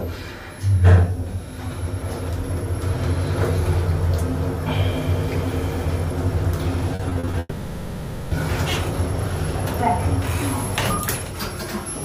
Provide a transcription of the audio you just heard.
(no speech)